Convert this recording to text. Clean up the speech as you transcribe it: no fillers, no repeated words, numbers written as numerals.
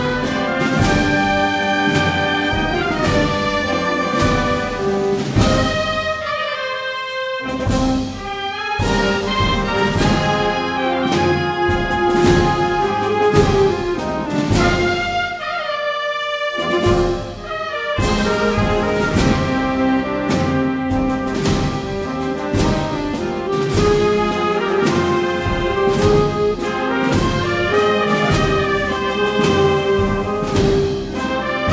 (no speech)